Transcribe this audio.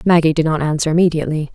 Maggie did not answer immediately.